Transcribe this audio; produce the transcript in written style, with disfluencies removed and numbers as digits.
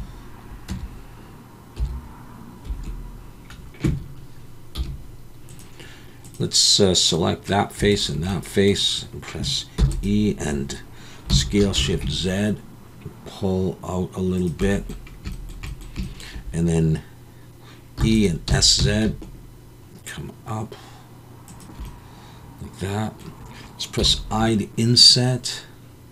Let's select that face and that face, and press E and scale shift Z, pull out a little bit, and then E and SZ, come up like that. Let's press I to inset,